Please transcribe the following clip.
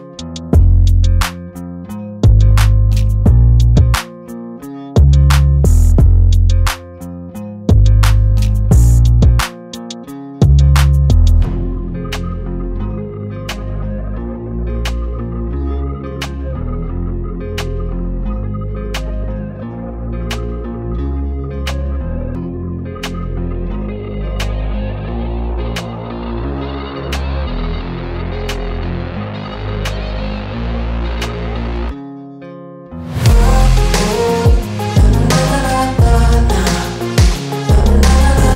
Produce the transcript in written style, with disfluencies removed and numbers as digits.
(no speech)